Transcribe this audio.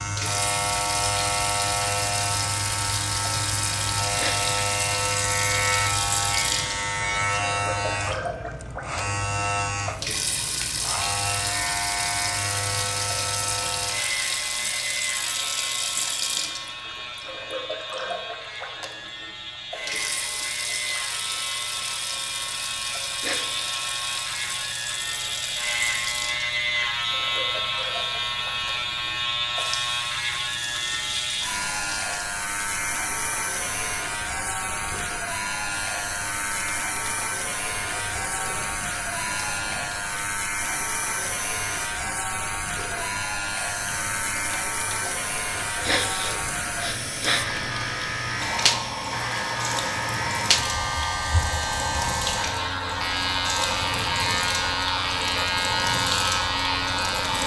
(no speech)